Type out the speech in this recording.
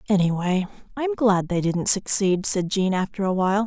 Anyway, I'm glad they didn't succeed, said Jean after a while.